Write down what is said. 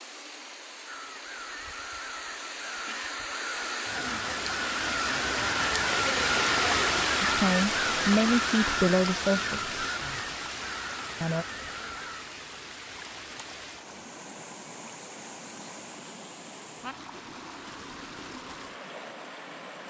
home many feet below the surface.